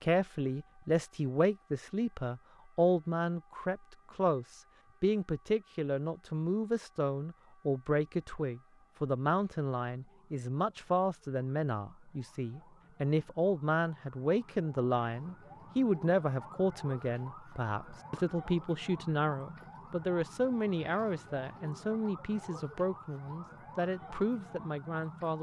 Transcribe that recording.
Carefully, lest he wake the sleeper, Old Man crept close, being particular not to move a stone or break a twig, for the mountain lion is much faster than men are, you see, and if Old Man had wakened the lion, he would never have caught him again, perhaps. Little people shoot an arrow, but there are so many arrows there and so many pieces of broken ones that it proves that my grandfather